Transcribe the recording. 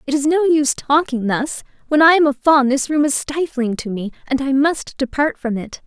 It is no use talking thus. When I am a fawn, this room is stifling to me, and I must depart from it.